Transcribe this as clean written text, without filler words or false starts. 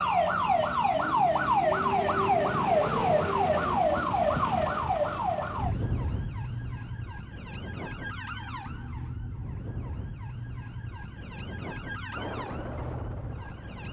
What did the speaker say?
(no speech)